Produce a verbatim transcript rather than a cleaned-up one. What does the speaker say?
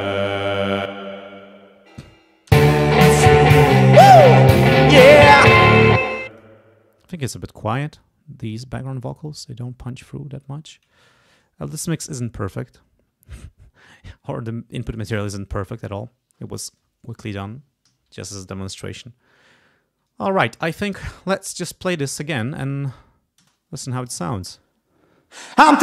I think it's a bit quiet, these background vocals. They don't punch through that much. Well, this mix isn't perfect. Or the input material isn't perfect at all. It was quickly done, just as a demonstration. All right, I think let's just play this again and listen how it sounds. I'm